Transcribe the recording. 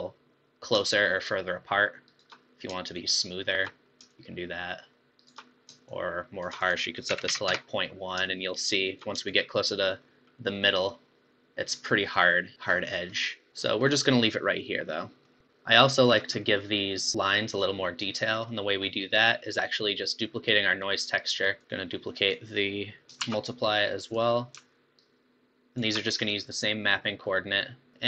closer or further apart. If you want it to be smoother, you can do that. Or more harsh, you could set this to like 0.1, and you'll see once we get closer to the middle, it's pretty hard edge. So we're just going to leave it right here though. I also like to give these lines a little more detail, and the way we do that is actually just duplicating our noise texture. I'm going to duplicate the multiply as well. And these are just going to use the same mapping coordinate.